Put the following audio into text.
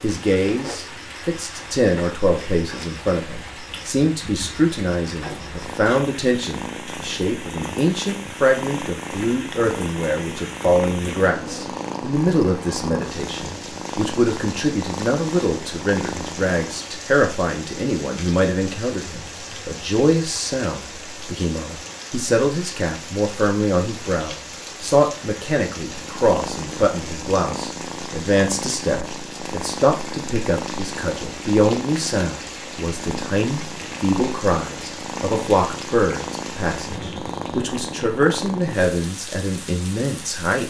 His gaze, fixed 10 or 12 paces in front of him, seemed to be scrutinizing with profound attention the shape of an ancient fragment of blue earthenware which had fallen in the grass. In the middle of this meditation, which would have contributed not a little to render his rags terrifying to anyone who might have encountered him, a joyous sound became audible. He settled his cap more firmly on his brow, sought mechanically to cross and button his blouse, advanced a step, and stopped to pick up his cudgel. The only sound was the tiny, feeble cries of a flock of birds of passage, which was traversing the heavens at an immense height.